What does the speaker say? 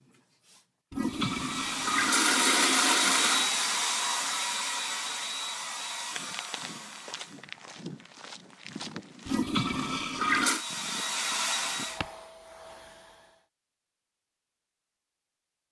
(no speech)